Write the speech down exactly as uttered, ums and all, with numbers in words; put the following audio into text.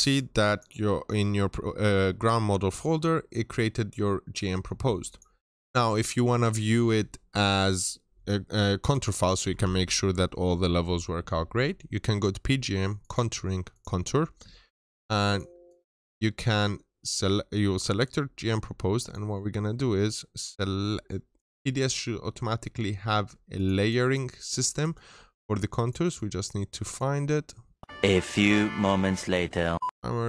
see that you're in your uh, ground model folder, it created your G M proposed. Now, if you want to view it as a, a contour file so you can make sure that all the levels work out great, you can go to P G M, contouring, contour, and you can select, you'll select your G M proposed, and what we're going to do is select, P D S should automatically have a layering system for the contours. We just need to find it. A few moments later.